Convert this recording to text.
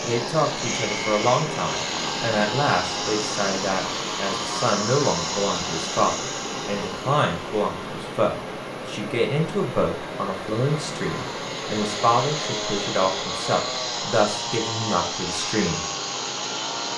They had talked to each other for a long time, and at last they decided that, as the son no longer belonged to his father, and declined to belong to his foe, he should get into a boat on a flowing stream, and his father should push it off himself, thus giving him up to the stream.